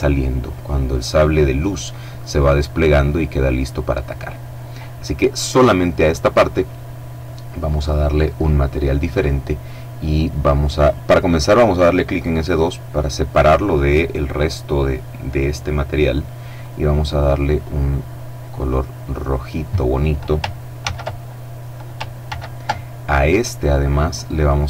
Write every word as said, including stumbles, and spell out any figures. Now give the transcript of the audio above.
saliendo, cuando el sable de luz se va desplegando y queda listo para atacar. Así que solamente a esta parte vamos a darle un material diferente y vamos a, para comenzar vamos a darle clic en ese dos para separarlo del resto de, de este material, y vamos a darle un color rojito bonito. A este además le vamos